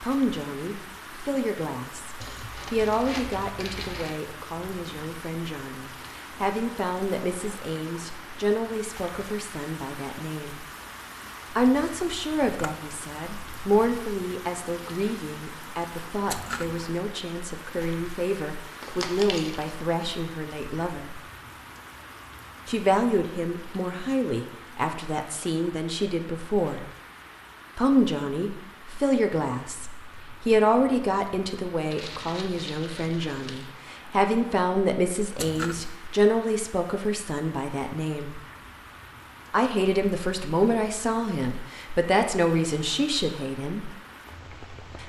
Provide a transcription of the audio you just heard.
Come, Johnny, fill your glass. He had already got into the way of calling his young friend Johnny, having found that Mrs. Ames generally spoke of her son by that name. I'm not so sure of that, he said, mournfully, as though grieving at the thought that there was no chance of currying favor with Lily by thrashing her late lover. She valued him more highly after that scene than she did before. Come, Johnny, fill your glass. He had already got into the way of calling his young friend Johnny, having found that Mrs. Ames generally spoke of her son by that name. I hated him the first moment I saw him, but that's no reason she should hate him.